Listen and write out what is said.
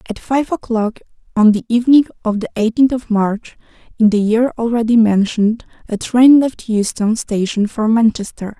At 5 o'clock on the evening of the 18th of March, in the year already mentioned, a train left Euston Station for Manchester.